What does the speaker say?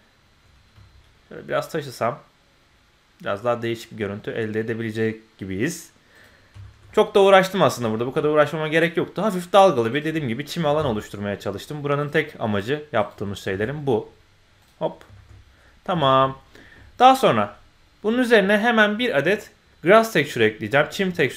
Şöyle biraz taşısam biraz daha değişik bir görüntü elde edebilecek gibiyiz. Çok da uğraştım aslında burada. Bu kadar uğraşmama gerek yoktu. Hafif dalgalı bir dediğim gibi çim alan oluşturmaya çalıştım. Buranın tek amacı yaptığımız şeylerin bu. Hop. Tamam. Daha sonra bunun üzerine hemen bir adet grass texture ekleyeceğim. Çim texture